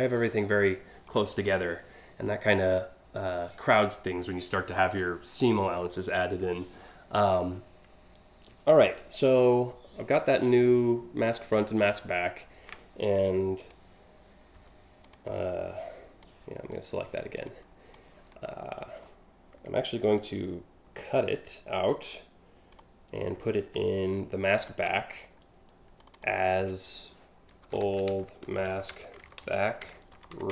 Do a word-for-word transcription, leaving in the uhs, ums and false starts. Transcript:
I have everything very close together, and that kind of uh, crowds things when you start to have your seam allowances added in. Um, all right, so I've got that new mask front and mask back, and uh, yeah, I'm going to select that again. Uh, I'm actually going to cut it out and put it in the mask back as old mask back